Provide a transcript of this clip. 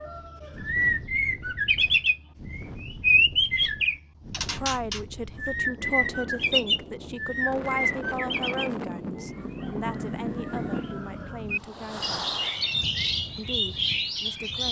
Pride which had hitherto taught her to think that she could more wisely follow her own guidance than that of any other who might claim to guide her. Indeed, Mr. Grey